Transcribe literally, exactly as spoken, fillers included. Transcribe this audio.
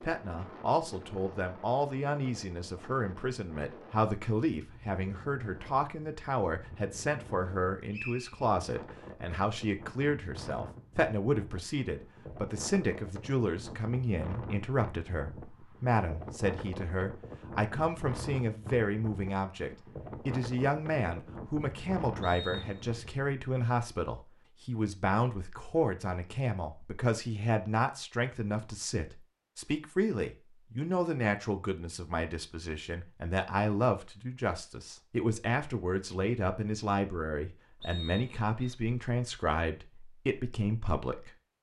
Fetnah also told them all the uneasiness of her imprisonment, how the Caliph, having heard her talk in the tower, had sent for her into his closet, and how she had cleared herself. Fetnah would have proceeded, but the syndic of the jewelers, coming in, interrupted her. "Madam," said he to her, "I come from seeing a very moving object. It is a young man whom a camel driver had just carried to an hospital. He was bound with cords on a camel, because he had not strength enough to sit. Speak freely. You know the natural goodness of my disposition, and that I love to do justice." It was afterwards laid up in his library, and many copies being transcribed, it became public.